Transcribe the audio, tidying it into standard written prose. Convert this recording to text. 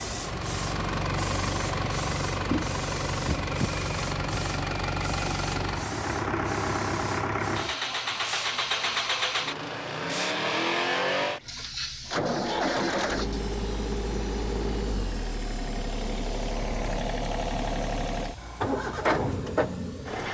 (no speech)